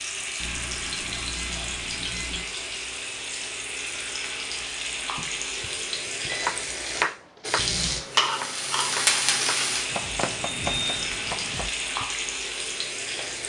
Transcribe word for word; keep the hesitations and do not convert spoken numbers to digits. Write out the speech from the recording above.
(no speech)